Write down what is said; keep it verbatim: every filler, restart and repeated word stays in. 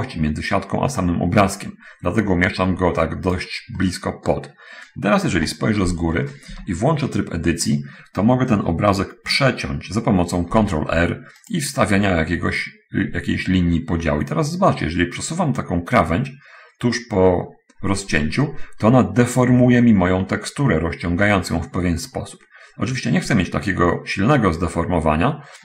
między siatką a samym obrazkiem. Dlatego umieszczam go tak dość blisko pod. Teraz jeżeli spojrzę z góry i włączę tryb edycji, to mogę ten obrazek przeciąć za pomocą kontrol R i wstawiania jakiegoś, jakiejś linii podziału. I teraz zobaczcie, jeżeli przesuwam taką krawędź tuż po rozcięciu, to ona deformuje mi moją teksturę, rozciągając ją w pewien sposób. Oczywiście nie chcę mieć takiego silnego zdeformowania,